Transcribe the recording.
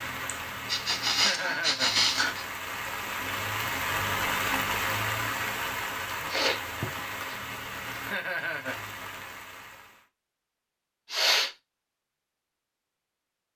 (no speech)